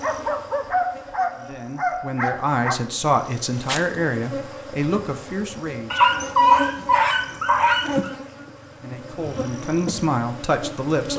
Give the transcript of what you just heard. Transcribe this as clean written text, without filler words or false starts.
Then, when their eyes had sought its entire area, a look of fierce rage and a cold and cunning smile touched the lips